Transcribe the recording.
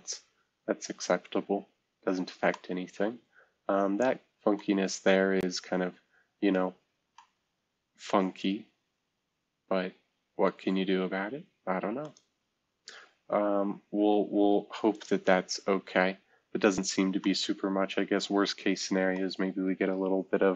That's acceptable. Doesn't affect anything. That funkiness there is kind of, you know, funky, but what can you do about it? I don't know. We'll hope that that's okay. It doesn't seem to be super much. I guess worst case scenario is maybe we get a little bit of